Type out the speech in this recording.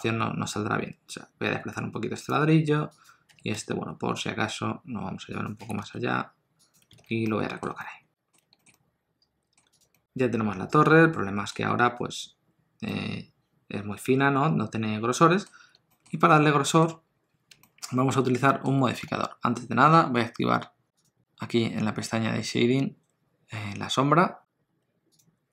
opción no saldrá bien. O sea, voy a desplazar un poquito este ladrillo y este, bueno, por si acaso, lo vamos a llevar un poco más allá y lo voy a recolocar ahí. Ya tenemos la torre, el problema es que ahora pues es muy fina, no tiene grosores, y para darle grosor vamos a utilizar un modificador. Antes de nada voy a activar aquí en la pestaña de Shading la sombra